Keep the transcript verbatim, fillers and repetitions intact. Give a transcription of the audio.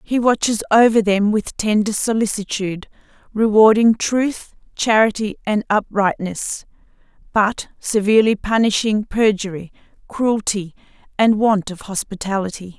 He watches over them with tender solicitude, rewarding truth, charity, and uprightness, but severely punishing perjury, cruelty, and want of hospitality.